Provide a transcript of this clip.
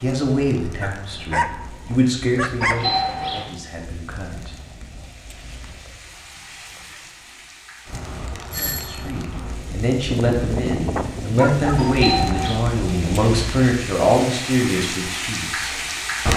He has a way with tapestry. You would scarcely know that his had been cut. And then she let them in, and let them wait in the drawing room amongst furniture all mysterious with sheets.